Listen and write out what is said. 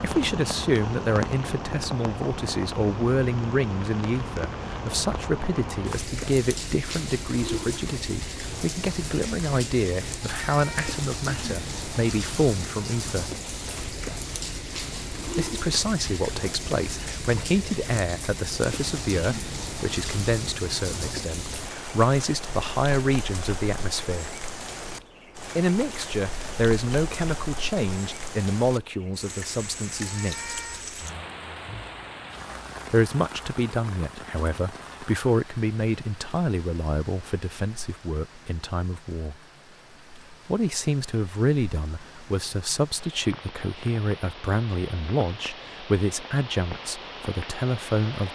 If we should assume that there are infinitesimal vortices or whirling rings in the ether of such rapidity as to give it different degrees of rigidity, we can get a glimmering idea of how an atom of matter may be formed from ether. This is precisely what takes place when heated air at the surface of the Earth, which is condensed to a certain extent, rises to the higher regions of the atmosphere. In a mixture, there is no chemical change in the molecules of the substances mixed. There is much to be done yet, however, before it can be made entirely reliable for defensive work in time of war. What he seems to have really done was to substitute the coherer of Branly and Lodge with its adjuncts for the telephone of